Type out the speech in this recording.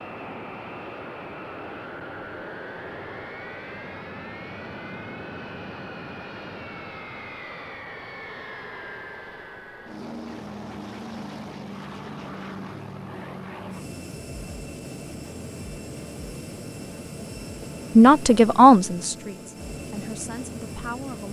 Not to give alms in the streets, and her sense of the power of a